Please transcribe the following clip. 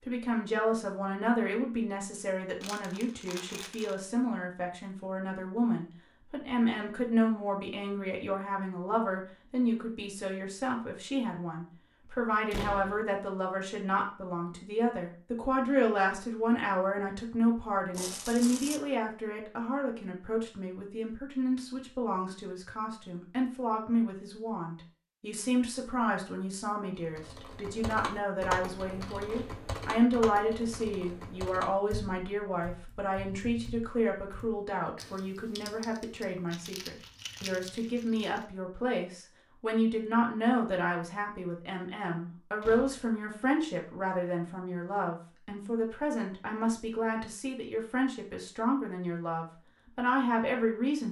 To become jealous of one another, it would be necessary that one of you two should feel a similar affection for another woman. But M.M. could no more be angry at your having a lover than you could be so yourself if she had one, provided, however, that the lover should not belong to the other. The quadrille lasted 1 hour, and I took no part in it, but immediately after it a harlequin approached me with the impertinence which belongs to his costume, and flogged me with his wand. You seemed surprised when you saw me, dearest. Did you not know that I was waiting for you? I am delighted to see you. You are always my dear wife, but I entreat you to clear up a cruel doubt, for you could never have betrayed my secret. Yours to give me up your place, when you did not know that I was happy with M.M., arose from your friendship rather than from your love, and for the present I must be glad to see that your friendship is stronger than your love, but I have every reason